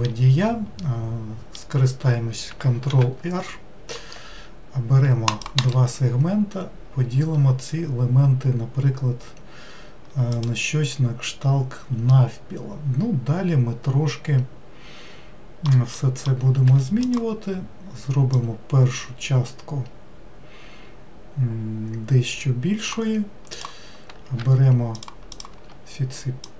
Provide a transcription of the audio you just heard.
водія. Скористаємось Ctrl-R, беремо два сегмента, поділимо ці елементи, наприклад, на щось на кшталт навпіл. Ну, далі ми трошки все це будемо змінювати. Зробимо першу частку дещо більшою. Беремо всі ці